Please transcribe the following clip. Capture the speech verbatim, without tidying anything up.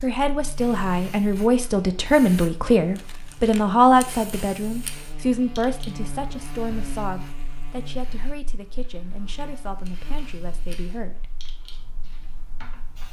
Her head was still high and her voice still determinedly clear, but in the hall outside the bedroom, Susan burst into such a storm of sobs that she had to hurry to the kitchen and shut herself in the pantry lest they be heard.